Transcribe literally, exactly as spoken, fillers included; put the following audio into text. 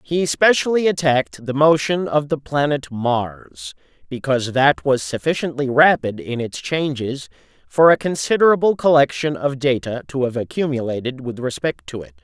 He specially attacked the motion of the planet Mars, because that was sufficiently rapid in its changes for a considerable collection of data to have accumulated with respect to it.